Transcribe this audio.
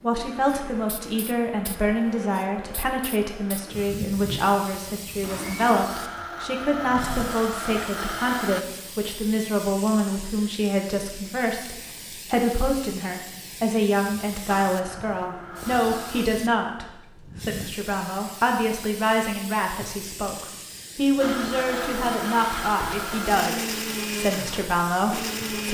While she felt the most eager and burning desire to penetrate the mystery in which Oliver's history was enveloped, she could not but hold sacred the confidence which the miserable woman with whom she had just conversed had reposed in her as a young and guileless girl. "No, he does not," said Mr. Brownlow, obviously rising in wrath as he spoke. "He would deserve to have it knocked off if he does," said Mr. Brownlow.